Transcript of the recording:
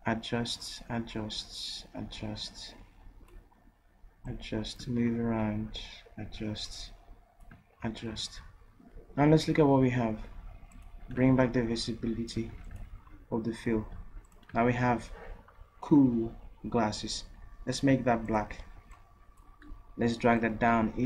adjust, move around, adjust. Now let's look at what we have. Bring back the visibility of the fill. Now we have cool glasses. Let's make that black. Let's drag that down